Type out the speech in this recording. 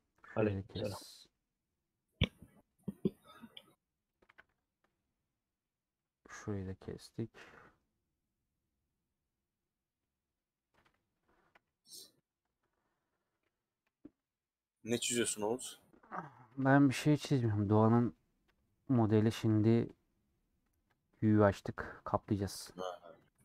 Waalaikumsalam. Şurayı da kestik. Ne çiziyorsun Oğuz? Ben bir şey çizmiyorum. Doğan'ın modeli şimdi büyüğü açtık. Kaplayacağız.